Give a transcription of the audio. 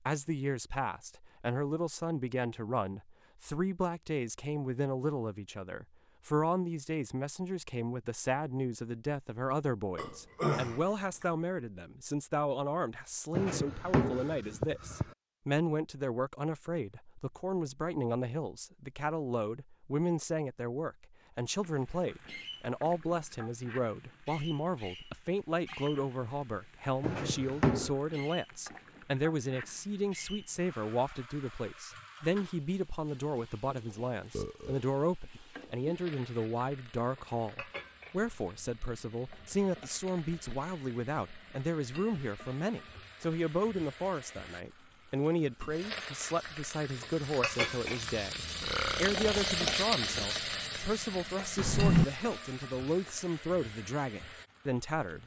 As the years passed, and her little son began to run, 3 black days came within a little of each other, for on these days messengers came with the sad news of the death of her other boys. And well hast thou merited them, since thou unarmed hast slain so powerful a knight as this. Men went to their work unafraid, the corn was brightening on the hills, the cattle lowed, women sang at their work, and children played, and all blessed him as he rode. While he marveled, a faint light glowed over hauberk, helm, shield, sword, and lance, and there was an exceeding sweet savour wafted through the place. Then he beat upon the door with the butt of his lance, and the door opened, and he entered into the wide, dark hall. Wherefore, said Percival, seeing that the storm beats wildly without, and there is room here for many. So he abode in the forest that night, and when he had prayed, he slept beside his good horse until it was day. Ere the other could withdraw himself, Percival thrust his sword to the hilt into the loathsome throat of the dragon. Then tattered,